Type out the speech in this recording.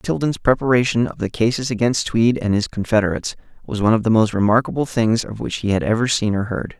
Tilden's preparation of the cases against Tweed and his Confederates was one of the most remarkable things of which he had ever seen or heard.